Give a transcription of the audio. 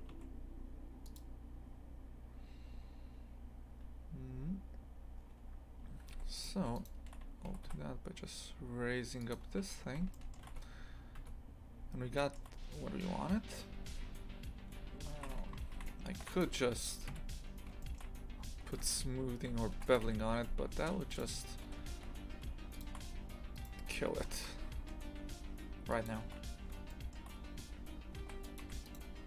So I'll do that by just raising up this thing, and we got what we wanted. I could just put smoothing or beveling on it, but that would just kill it right now.